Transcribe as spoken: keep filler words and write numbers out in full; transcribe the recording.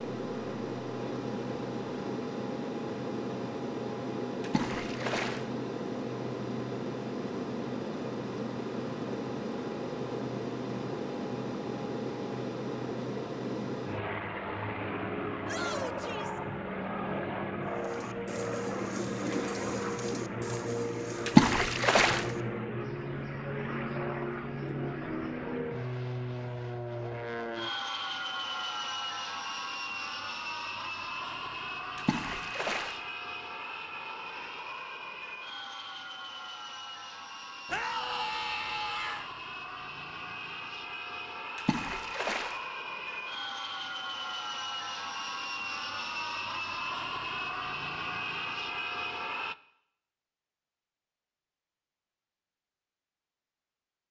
(no speech)